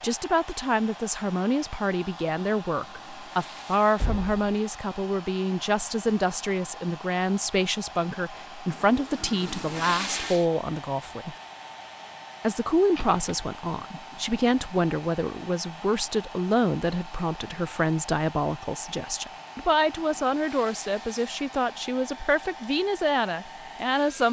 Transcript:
Just about the time that this harmonious party began their work, a far from harmonious couple were being just as industrious in the grand, spacious bunker in front of the tee to the last hole on the golf links. As the cooling process went on, she began to wonder whether it was worsted alone that had prompted her friend's diabolical suggestion. Goodbye to us on her doorstep, as if she thought she was a perfect Venus Anna some